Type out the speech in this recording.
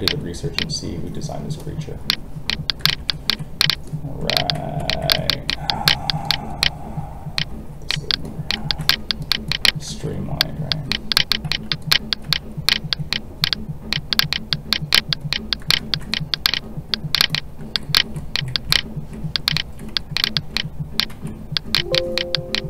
creative research and see who designed this creature. All right. This is more streamlined, right?